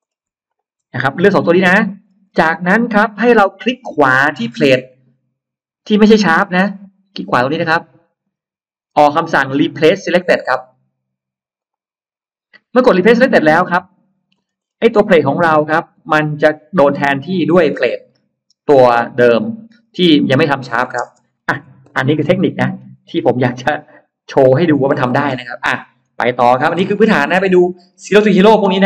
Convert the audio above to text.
นะครับเลือก2ตัวนี้นะจากนั้นครับให้เราคลิกขวาที่เพลทที่ไม่ใช่ชาร์ปนะคลิกขวาตรงนี้นะครับออกคำสั่ง replace selected ครับเมื่อกด replace selected แล้วครับไอตัวเพลทของเราครับมันจะโดนแทนที่ด้วยเพลทตัวเดิมที่ยังไม่ทำชาร์ปครับอันนี้คือเทคนิคนะที่ผมอยากจะโชว์ให้ดูว่ามันทำได้นะครับไปต่อครับอันนี้คือพื้นฐานนะไปดู Zero to Hero พวกนี้นะ